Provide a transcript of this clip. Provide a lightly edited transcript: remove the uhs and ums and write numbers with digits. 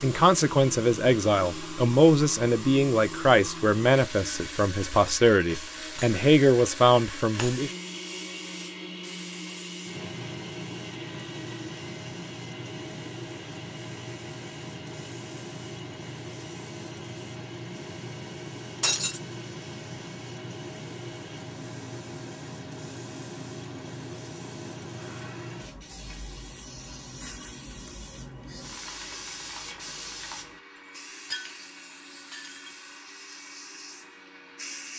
In consequence of his exile, a Moses and a being like Christ were manifested from his posterity, and Hagar was found from whom